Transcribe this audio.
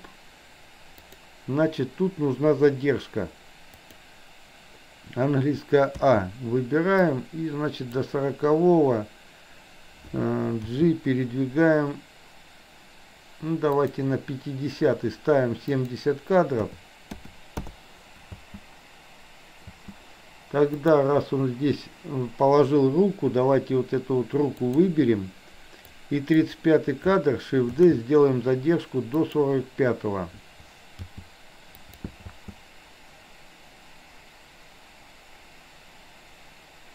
Значит, тут нужна задержка. Английская А выбираем. И, значит, до 40-го G передвигаем. Ну, давайте на 50-й ставим 70 кадров. Тогда, раз он здесь положил руку, давайте вот эту вот руку выберем. И 35-й кадр, Shift-D, сделаем задержку до 45-го.